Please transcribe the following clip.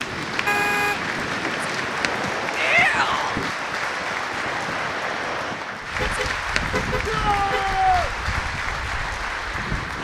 (no speech)